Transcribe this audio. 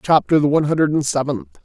Chapter the 107th.